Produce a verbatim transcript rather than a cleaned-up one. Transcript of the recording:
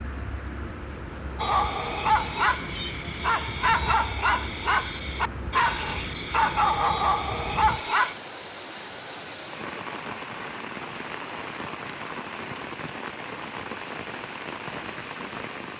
(no speech)